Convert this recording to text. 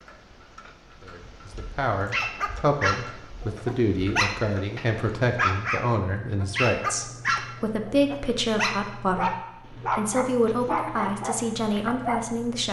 is the power coupled with the duty of guarding and protecting the owner in his rights. With a big pitcher of hot water, and Sylvie would open her eyes to see Jenny unfastening the shower.